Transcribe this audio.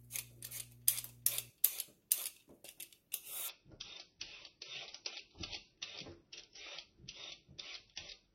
(no speech)